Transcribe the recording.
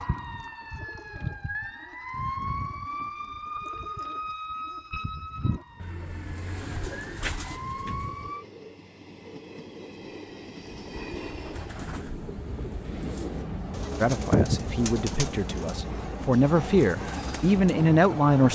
Gratify us if he would depict her to us. For never fear, even in an outline or